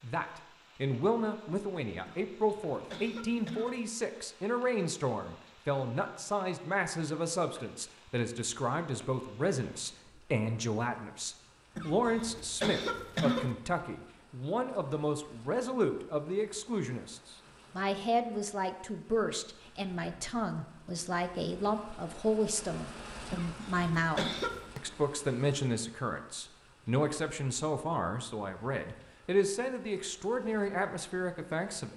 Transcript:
That, in Wilna, Lithuania, April 4th, 1846, in a rainstorm, fell nut-sized masses of a substance that is described as both resinous and gelatinous. Lawrence Smith of Kentucky, one of the most resolute of the exclusionists. My head was like to burst, and my tongue was like a lump of holystone in my mouth. Textbooks that mention this occurrence. No exception so far, so I've read. It is said that the extraordinary atmospheric effects of